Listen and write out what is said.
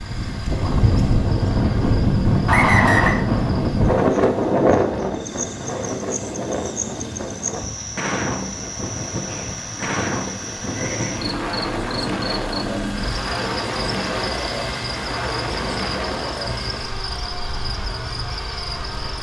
(no speech)